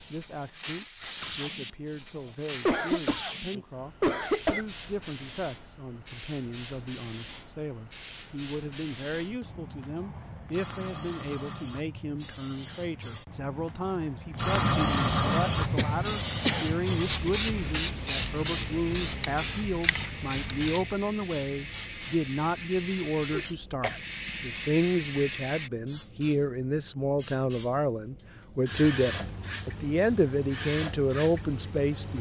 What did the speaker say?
This accident, which appeared so very serious to Pencroft, produced different effects on the companions of the honest sailor. He would have been very useful to them if they had been able to make him turn traitor. Several times he pressed him but the latter, fearing with good reason that Herbert's wounds half healed might reopen on the way, did not give the order to start. The things which had been here in this small town of Ireland were too different. At the end of it he came to an open space